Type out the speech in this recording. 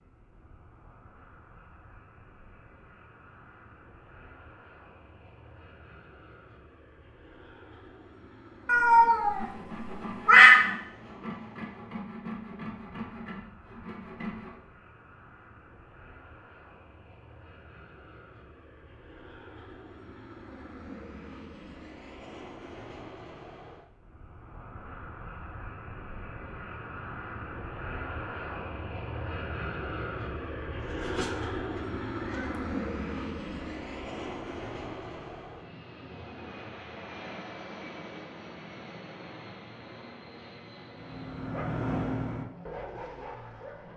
(no speech)